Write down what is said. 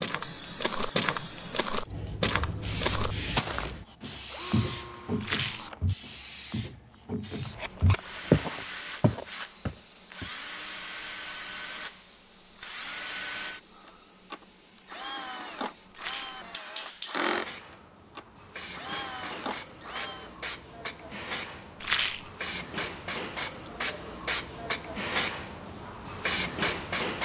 (no speech)